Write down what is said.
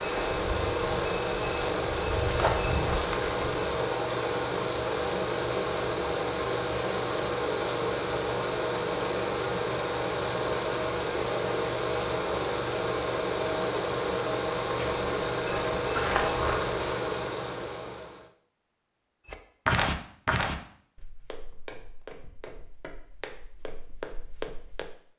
(no speech)